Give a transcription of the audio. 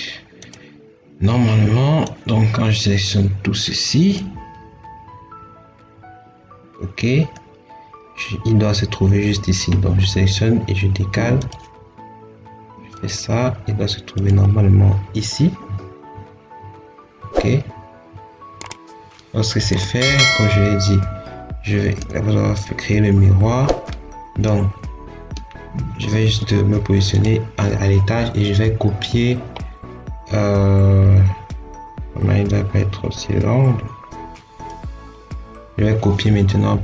normalement, donc quand je sélectionne tout ceci, ok, il doit se trouver juste ici. Donc je sélectionne et je décale, je fais ça, il doit se trouver normalement ici. Ok, lorsque c'est fait, comme je l'ai dit, je vais d'abord créer le miroir. Donc je vais juste me positionner à l'étage et je vais copier. Il ne doit pas être aussi long. Je vais copier maintenant